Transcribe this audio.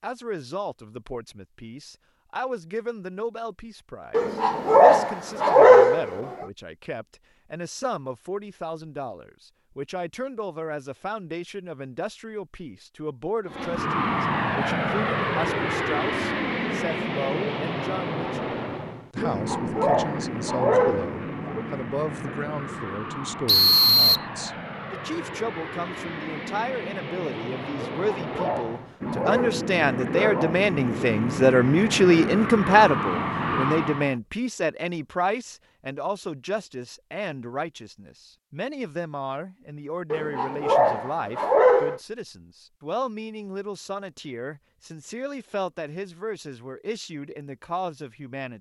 As a result of the Portsmouth Peace, I was given the Nobel Peace Prize. This consisted of a medal, which I kept, and a sum of $40,000, which I turned over as a foundation of industrial peace to a board of trustees, which included Oscar Strauss, Seth Lowe, and John Mitchell. The house, with kitchens and cellars below, had above the ground floor 2 stories and attics. The chief trouble comes from the entire inability of these worthy people to understand that they are demanding things that are mutually incompatible when they demand peace at any price and also justice and righteousness. Many of them are, in the ordinary relations of life, good citizens. Well-meaning little sonneteer sincerely felt that his verses were issued in the cause of humanity.